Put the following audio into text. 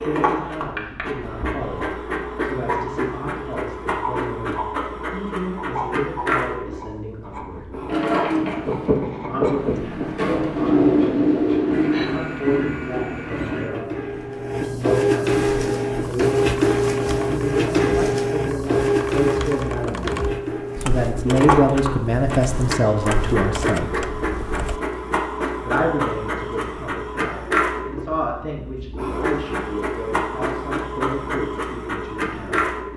that its lay levels could manifest themselves onto our sight. But I remained to look public. We saw a thing which should be a very awesome proof.